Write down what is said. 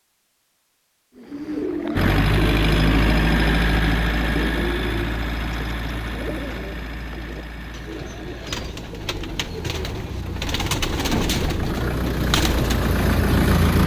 (no speech)